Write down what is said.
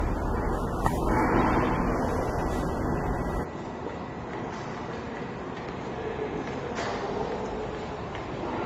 (no speech)